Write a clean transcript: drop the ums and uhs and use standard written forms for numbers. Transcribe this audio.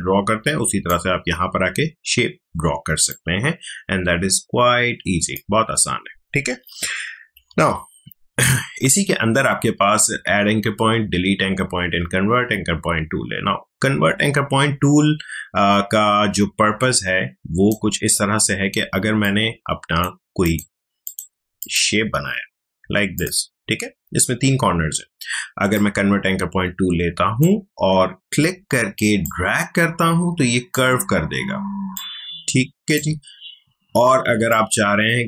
Draw करते हैं उसी तरह से आप यहाँ पर आके शेप ड्रॉ कर सकते हैं and that is quite easy, बहुत आसान है, ठीक है। नाउ इसी के अंदर आपके पास add anchor point, delete anchor point and convert anchor point tool है। Now convert anchor point tool का जो पर्पस है वो कुछ इस तरह से है कि अगर मैंने अपना कोई शेप बनाया लाइक दिस, ठीक है, इसमें 3 कॉर्नर्स है, अगर मैं कन्वर्ट एंकर पॉइंट टूल लेता हूं और क्लिक करके ड्रैग करता हूं तो ये कर्व कर देगा, ठीक है जी। और अगर आप चाह रहे हैं